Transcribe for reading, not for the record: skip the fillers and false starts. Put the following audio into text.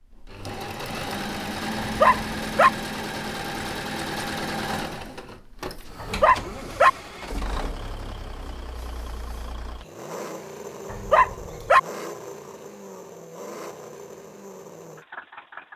(no speech)